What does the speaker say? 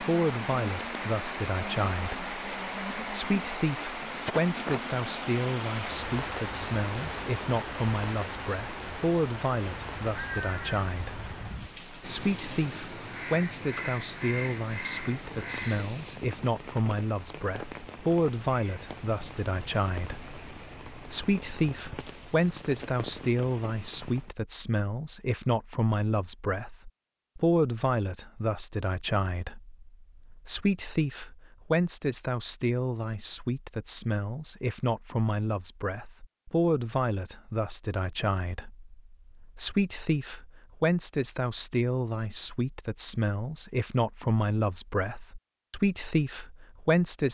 Forward, violet, thus did I chide. Sweet thief, whence didst thou steal thy sweet that smells, if not from my love's breath? Forward, violet, thus did I chide. Sweet thief, whence didst thou steal thy sweet that smells, if not from my love's breath? Forward, violet, thus did I chide. Sweet thief, whence didst thou steal thy sweet that smells, if not from my love's breath? Forward, violet, thus did I chide. Sweet thief, whence didst thou steal thy sweet that smells, if not from my love's breath? Forward, violet, thus did I chide. Sweet thief, whence didst thou steal thy sweet that smells, if not from my love's breath? Sweet thief, whence didst